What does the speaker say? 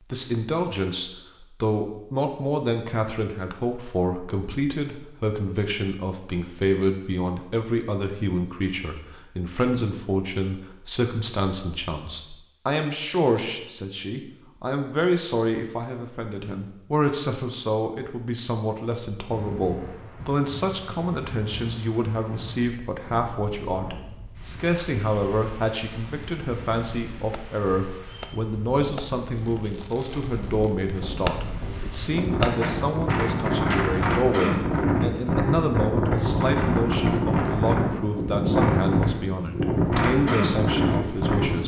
This indulgence, though not more than Catherine had hoped for, completed her conviction of being favored beyond every other human creature, in friends and fortune, circumstance and chance. "I am sure," said she, "I am very sorry if I have offended him. Were it settled so, it would be somewhat less intolerable, though in such common attentions you would have received but half what you ought." Scarcely, however, had she convicted her fancy of error, when the noise of something moving close to her door made her start. It seemed as if someone was touching the very doorway, and in another moment a slight motion of the lock proved that some hand must be on it. Obtained the sanction of his wishes.